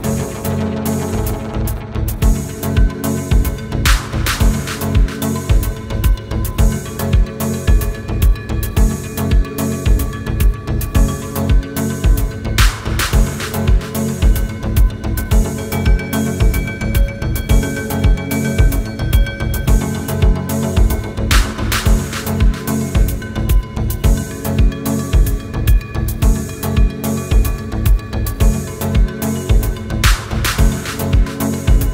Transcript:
(no speech)